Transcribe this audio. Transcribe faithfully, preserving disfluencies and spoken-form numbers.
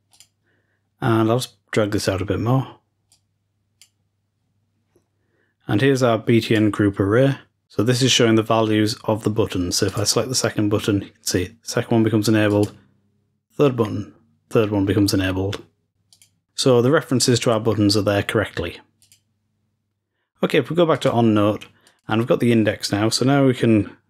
And I'll just drag this out a bit more. And here's our B T N group array. So this is showing the values of the buttons. So if I select the second button, you can see the second one becomes enabled, third button, third one becomes enabled. So the references to our buttons are there correctly. Okay, if we go back to OnNote, and we've got the index now, so now we can